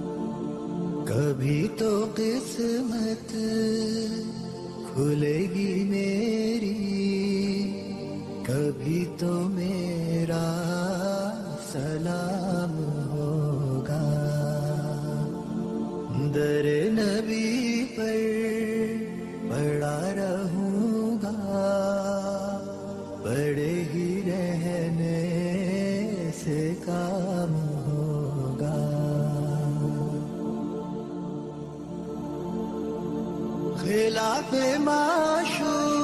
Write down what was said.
कभी तो किस्मत खुलेगी मेरी, कभी तो मेरा सलाम होगा। दर नबी पर पड़ा रहूंगा, पड़े ही रहने से काम होगा। खिलाफ़े माशूक़